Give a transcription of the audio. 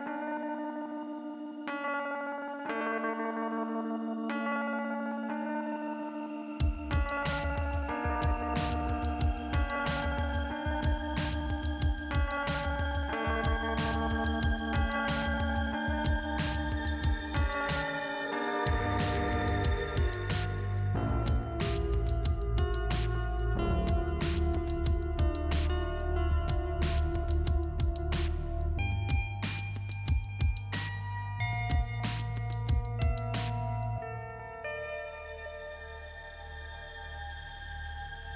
(no speech)